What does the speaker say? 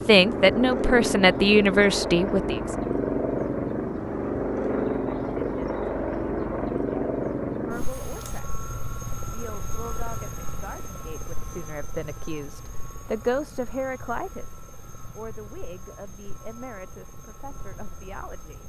think that no person at the university, with the exception sooner have been accused. The ghost of Heraclitus, or the wig of the emeritus professor of theology.